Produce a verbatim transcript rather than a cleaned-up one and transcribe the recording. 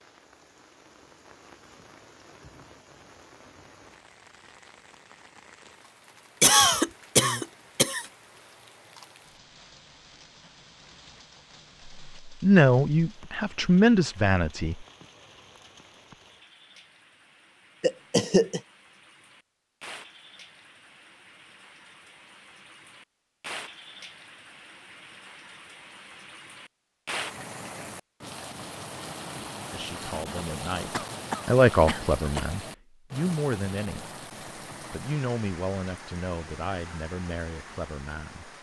No, you have tremendous vanity. I like all clever men. You more than any. But you know me well enough to know that I'd never marry a clever man.